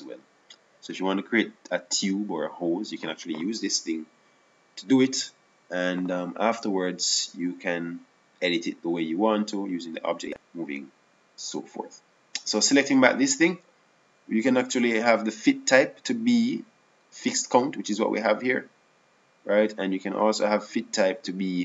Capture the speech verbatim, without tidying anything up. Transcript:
as well. So if you want to create a tube or a hose, you can actually use this thing to do it, and um, afterwards you can edit it the way you want to using the object moving, so forth. So selecting back this thing, you can actually have the fit type to be fixed count, which is what we have here, right? And you can also have fit type to be